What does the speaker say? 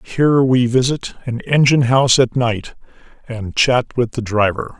Here we visit an engine house at night and chat with the driver.